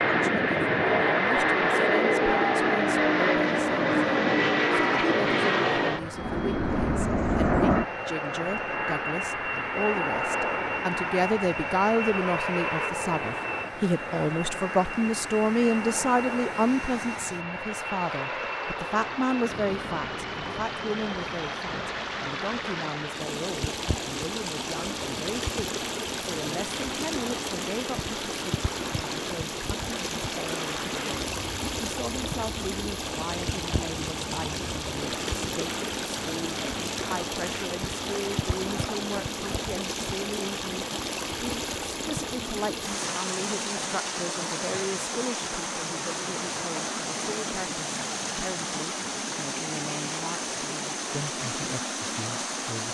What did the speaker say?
Ginger, Douglas, and all the rest, and together they beguiled the monotony of the Sabbath. He had almost forgotten the stormy and decidedly unpleasant scene with his father, but the fat man was very fat, and the fat woman was very fat, and the donkey man was very old, and William was young and very sweet, so in less than 10 minutes they gave up his pursuit, and returned confident and thoroughly to the house. He saw himself leading a quiet and blameless life, sedated to school, high pressure in school, doing his homework conscientiously in the evening. He was exquisitely polite to his family, his instructors, and the various foolish people who visited his home for the sole purpose, apparently, making a name marked to him.